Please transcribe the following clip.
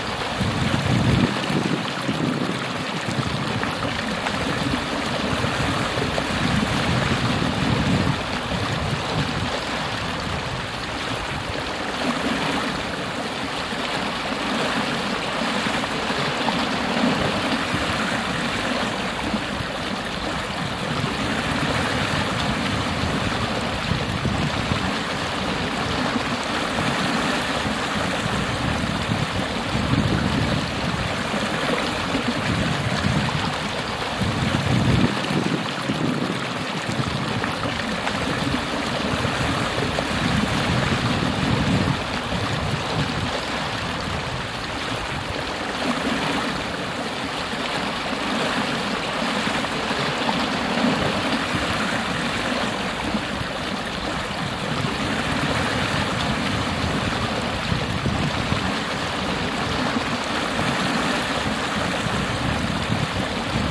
(no speech)